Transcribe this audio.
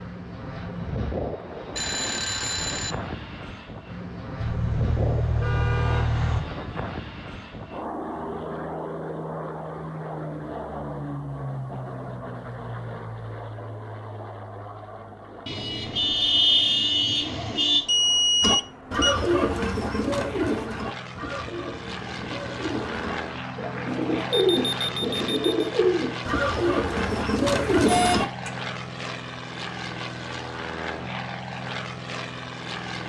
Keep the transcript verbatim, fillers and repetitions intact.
(no speech)